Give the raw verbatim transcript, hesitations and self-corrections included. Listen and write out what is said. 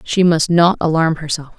She must not alarm herself.